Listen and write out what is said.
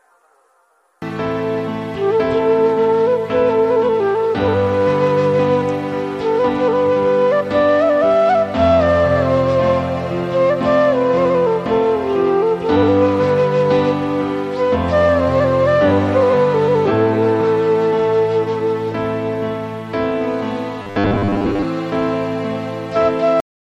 (no speech)